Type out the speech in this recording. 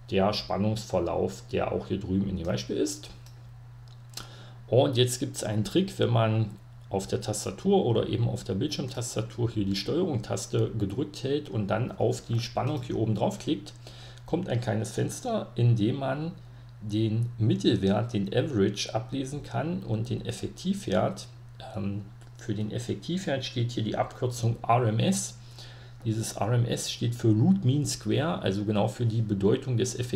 der Spannungsverlauf, der auch hier drüben in dem Beispiel ist. Und jetzt gibt es einen Trick, wenn man auf der Tastatur oder eben auf der Bildschirmtastatur hier die Steuerung-Taste gedrückt hält und dann auf die Spannung hier oben drauf klickt, kommt ein kleines Fenster, in dem man den Mittelwert, den Average, ablesen kann und den Effektivwert. Für den Effektivwert steht hier die Abkürzung RMS. Dieses RMS steht für Root Mean Square, also genau für die Bedeutung des Effektivwerts.